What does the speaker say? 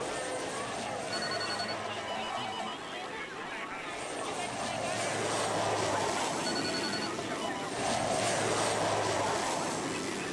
(no speech)